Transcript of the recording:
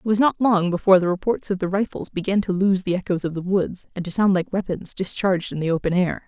It was not long before the reports of the rifles began to lose the echoes of the woods and to sound like weapons discharged in the open air.